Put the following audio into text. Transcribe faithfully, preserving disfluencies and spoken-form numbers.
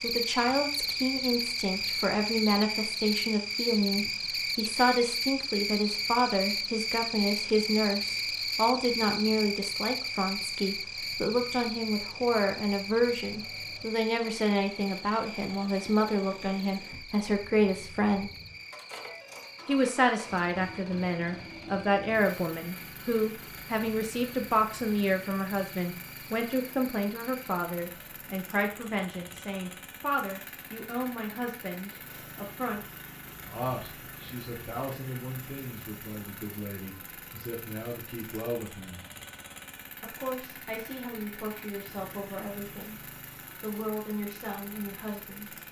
With a child's keen instinct for every manifestation of feeling, he saw distinctly that his father, his governess, his nurse, all did not merely dislike Vronsky, but looked on him with horror and aversion, though they never said anything about him, while his mother looked on him as her greatest friend. He was satisfied after the manner of that Arab woman, who, having received a box on the ear from her husband, went to complain to her father, and cried for vengeance, saying, "Father, you owe my husband affront." "Ah, she's a thousand and one things," replied the good lady, as if now to keep well with him. "Of course, I see how you torture yourself over everything, the world and your son and your husband.